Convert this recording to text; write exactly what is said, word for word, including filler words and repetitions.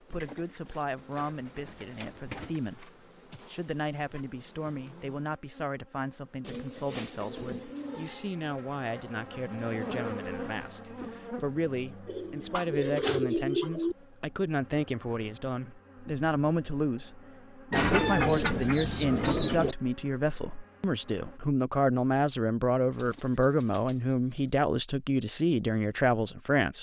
Put a good supply of rum and biscuit in it for the seamen. Should the night happen to be stormy, they will not be sorry to find something to console themselves with. You see now why I did not care to know your gentleman in a mask. For really, in spite of his excellent intentions, I could not thank him for what he has done. There's not a moment to lose. Now take my horse to the nearest inn and conduct me to your vessel. Do, whom the Cardinal Mazarin brought over from Bergamo and whom he doubtless took you to see during your travels in France.